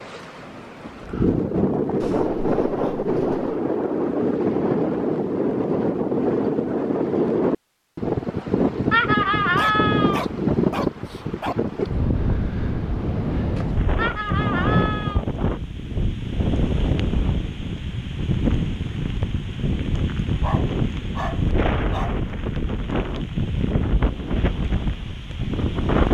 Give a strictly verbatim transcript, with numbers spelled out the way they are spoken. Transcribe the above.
(no speech)